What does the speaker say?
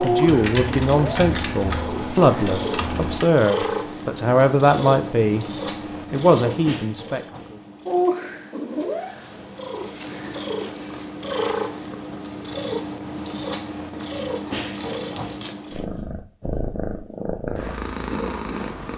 A duel would be nonsensical, bloodless, absurd, but however that might be, it was a heathen spectacle.